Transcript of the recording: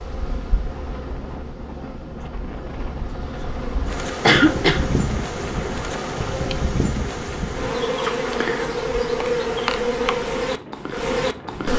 (no speech)